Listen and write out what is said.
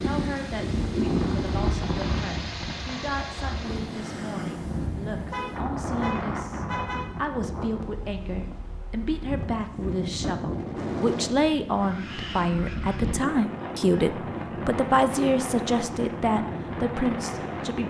Tell her that you grieve for the loss of your friend. He died suddenly this morning. Look, on seeing this, I was filled with anger and beat her back with a shovel, which lay on the fire at the time, killed it. But the vizier suggested that the prince should be